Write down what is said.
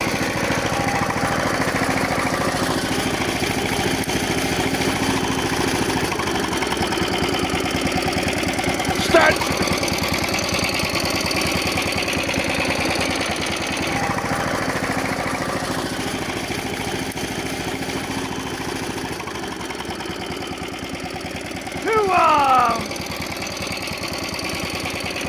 (no speech)